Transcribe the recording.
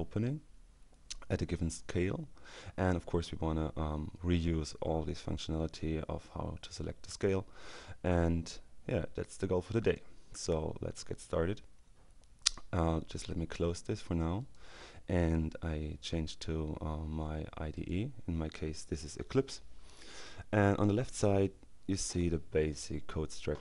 opening at a given scale, and of course we want to reuse all this functionality of how to select the scale. And yeah, that's the goal for today. So let's get started. Just let me close this for now, and I change to my IDE. In my case this is Eclipse, and on the left side you see the basic code structure